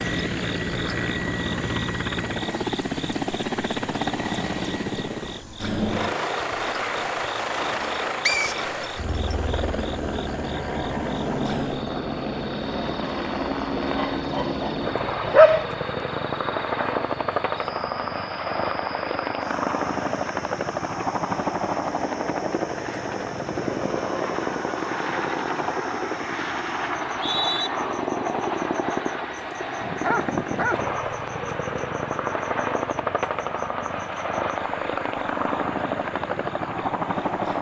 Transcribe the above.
(no speech)